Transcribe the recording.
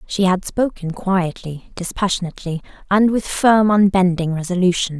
She had spoken quietly, dispassionately, and with firm, unbending resolution.